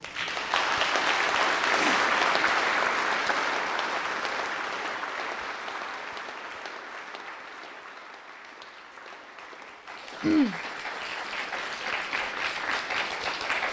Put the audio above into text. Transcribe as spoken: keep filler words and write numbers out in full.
(no speech)